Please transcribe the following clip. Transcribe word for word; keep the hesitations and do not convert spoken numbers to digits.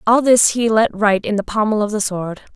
All this he let write in the pommel of the sword.